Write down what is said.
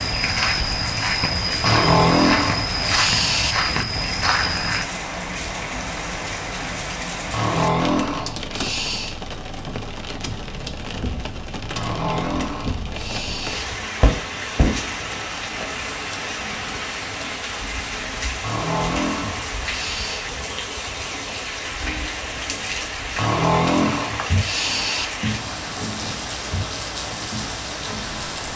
(no speech)